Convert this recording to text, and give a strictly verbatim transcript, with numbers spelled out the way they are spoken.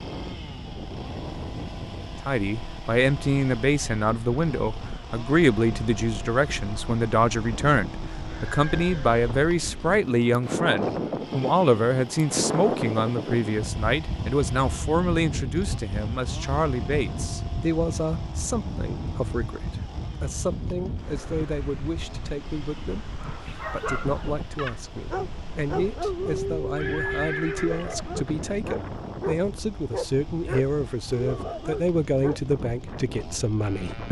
Tidy by emptying the basin out of the window, agreeably to the Jew's directions when the Dodger returned, accompanied by a very sprightly young friend, whom Oliver had seen smoking on the previous night and was now formally introduced to him as Charlie Bates. There was a something of regret, a something as though they would wish to take me with them, but did not like to ask me, and yet as though I were hardly to ask to be taken. They answered with a certain air of reserve that they were going to the bank to get some money.